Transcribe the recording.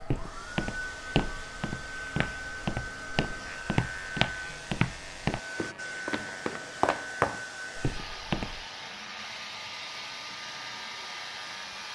(no speech)